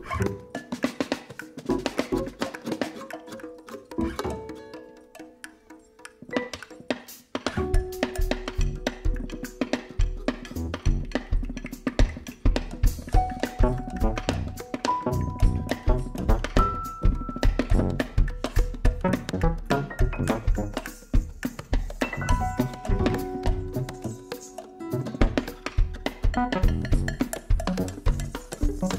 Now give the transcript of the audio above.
(no speech)